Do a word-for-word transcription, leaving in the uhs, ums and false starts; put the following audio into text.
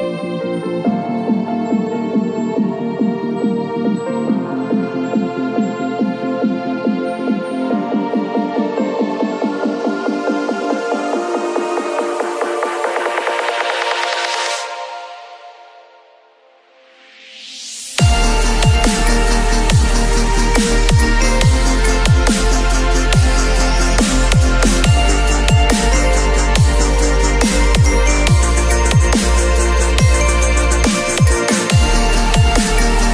(no speech)